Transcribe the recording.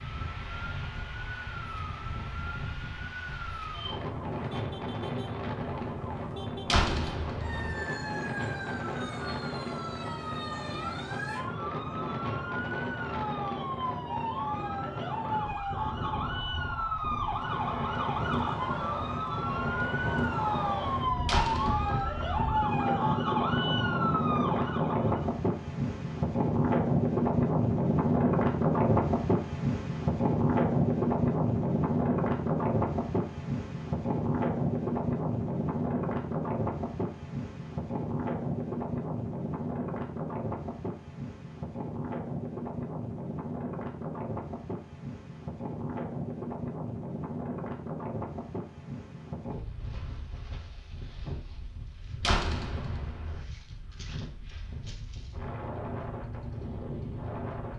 (no speech)